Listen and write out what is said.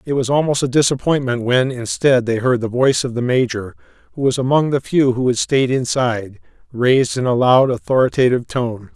It was almost a disappointment when, instead, they heard the voice of the major, who was among the few who had stayed inside, raised in a loud, authoritative tone.